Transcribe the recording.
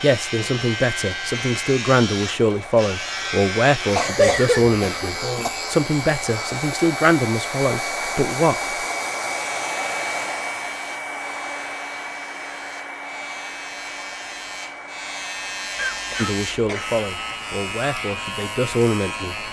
Yes, then something better, something still grander will surely follow. Or wherefore should they thus ornament me? Something better, something still grander must follow. But what? Will surely follow. Or wherefore should they thus ornament me?